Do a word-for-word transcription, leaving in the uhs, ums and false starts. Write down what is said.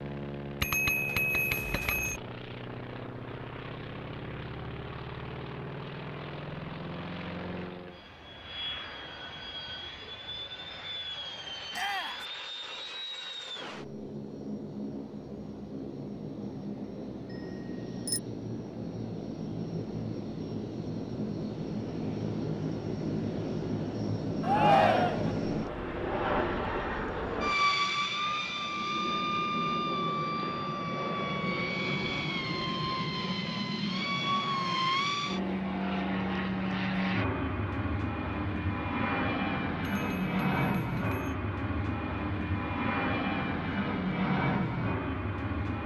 (no speech)